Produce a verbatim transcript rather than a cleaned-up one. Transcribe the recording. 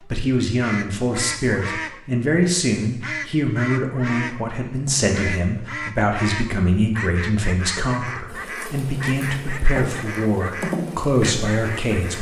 But he was young and full of spirit, and very soon he remembered only what had been said to him about his becoming a great and famous conqueror, and began to prepare for war close by Arcades